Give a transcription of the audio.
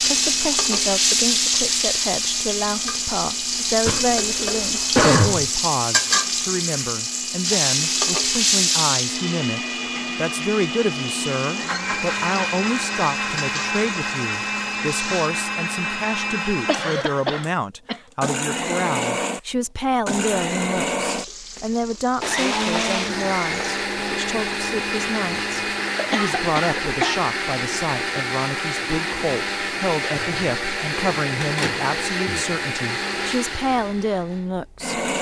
Hester pressed himself against the quick-set hedge to allow her to pass, as there was very little room. The boy paused to remember, and then, with twinkling eyes, he mimicked, "That's very good of you, sir, but I'll only stop to make a trade with you. This horse and some cash to boot for a durable mount out of your corral." She was pale and ill in looks, and there were dark circles under her eyes, which told of sleepless nights. He was brought up with a shock by the sight of Ronicky's big colt held at the hip and covering him with absolute certainty. She was pale and ill in looks,